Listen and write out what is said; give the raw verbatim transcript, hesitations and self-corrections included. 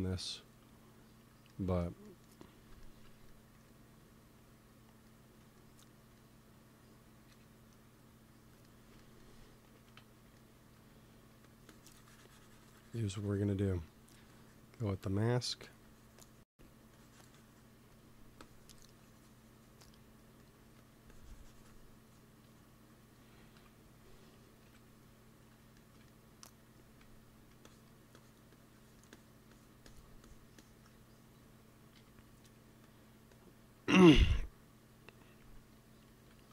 this, but here's what we're gonna do. Go with the mask.